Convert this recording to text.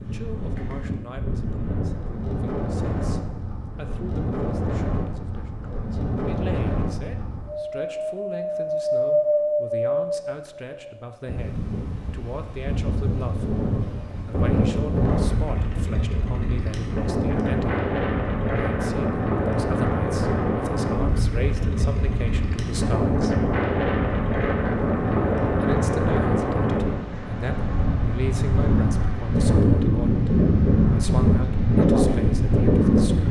Picture of the Martian night was immense, removing the sense. I threw them across the shoulders of different girls. It lay, he said, stretched full length in the snow, with the arms outstretched above their head, toward the edge of the bluff. And when he showed me a spot, it flashed upon me that it was the identical one I had seen on those other nights, with his arms raised in supplication to the stars. An instant I hesitated, and then, releasing my grasp upon the supporting ornament, I swung out into space at the end of the street.